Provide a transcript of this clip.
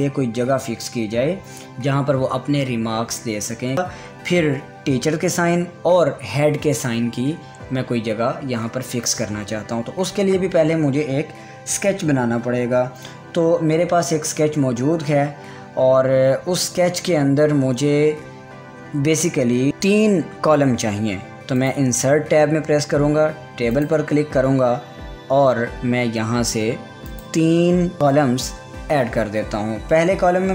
ये कोई जगह फ़िक्स की जाए जहाँ पर वो अपने रिमार्क्स दे सकें। फिर टीचर के साइन और हेड के साइन की मैं कोई जगह यहाँ पर फ़िक्स करना चाहता हूँ। तो उसके लिए भी पहले मुझे एक स्केच बनाना पड़ेगा। तो मेरे पास एक स्केच मौजूद है और उस स्केच के अंदर मुझे बेसिकली 3 कॉलम चाहिए। तो मैं इंसर्ट टैब में प्रेस करूँगा, टेबल पर क्लिक करूँगा और मैं यहाँ से 3 कॉलम्स ऐड कर देता हूँ। पहले कॉलम में